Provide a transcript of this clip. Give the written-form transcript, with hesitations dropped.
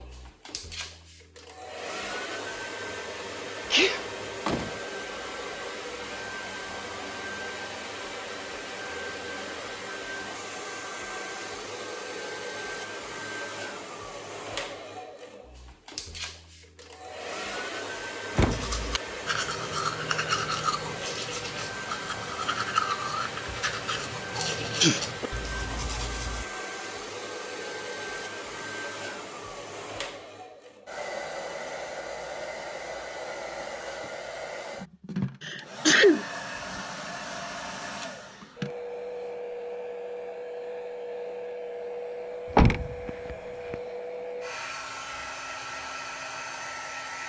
(no speech)